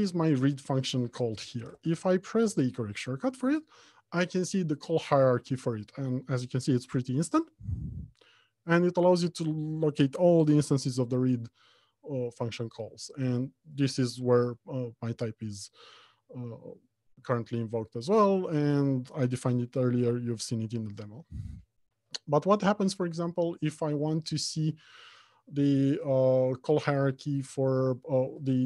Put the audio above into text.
is my read function called here. If I press the correct shortcut for it, I can see the call hierarchy for it. And as you can see, it's pretty instant. And it allows you to locate all the instances of the read function calls. And this is where my type is currently invoked as well. And I defined it earlier. You've seen it in the demo. But what happens, for example, if I want to see the call hierarchy for the